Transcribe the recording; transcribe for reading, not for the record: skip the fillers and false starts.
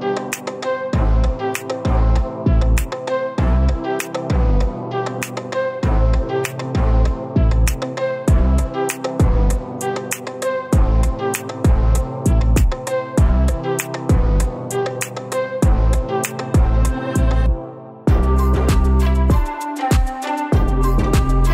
(no speech)